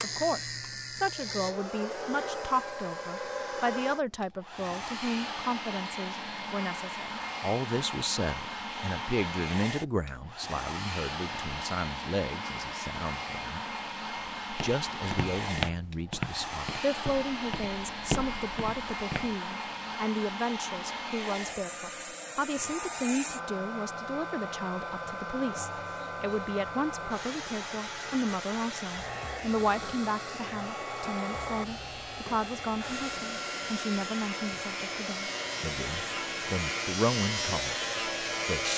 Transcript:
Of course, such a girl would be much talked over by the other type of girl to whom confidences were necessary. All this was settled, and a pig driven into the ground, sliding hurriedly between Simon's legs as he sat on the ground, just as the old man reached the spot. There flowed in her veins some of the blood of the bohemian and the adventurous who runs barefoot. Obviously, the thing to do was to deliver the child up to the police. It would be at once properly cared for, and the mother also. When the wife came back to the hammock 10 minutes later, the cloud was gone from her face, and she never mentioned the subject again. But then, from the Rowan cottage, they